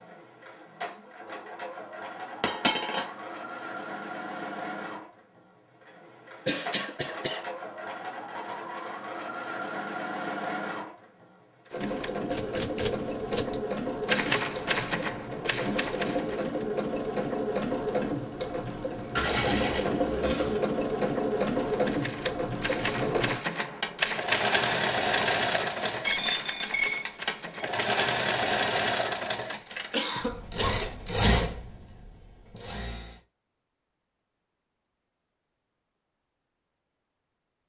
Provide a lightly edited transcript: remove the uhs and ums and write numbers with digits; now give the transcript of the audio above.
(no speech)